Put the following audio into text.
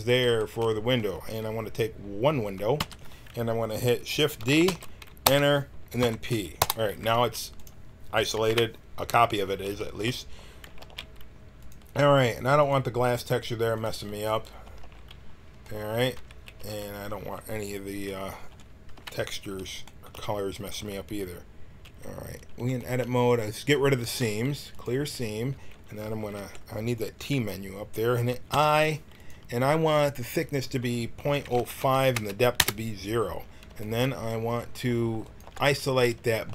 there for the window, and I want to take one window, and I want to hit Shift D, enter, and then P. All right, now it's isolated. A copy of it is, at least. All right, and I don't want the glass texture there messing me up. All right, and I don't want any of the textures or colors messing me up either. All right, we in edit mode. Let's get rid of the seams, clear seam, and then I need that T menu up there, and hit I, and I want the thickness to be 0.05 and the depth to be 0, and then I want to isolate that